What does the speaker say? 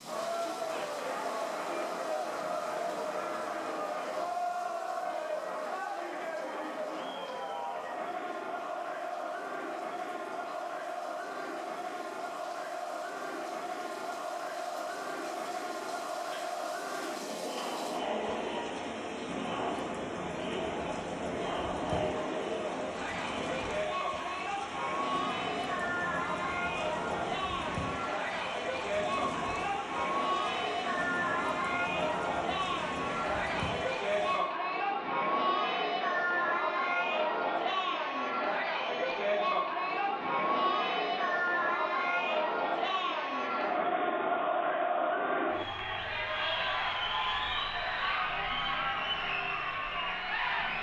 (no speech)